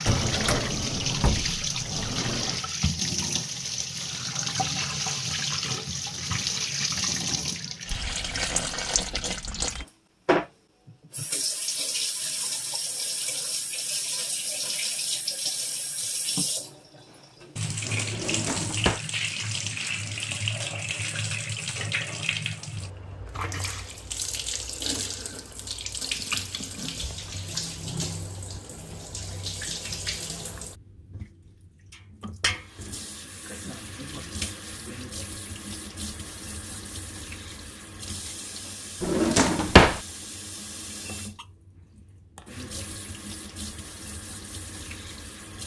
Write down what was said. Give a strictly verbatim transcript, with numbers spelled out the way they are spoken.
(no speech)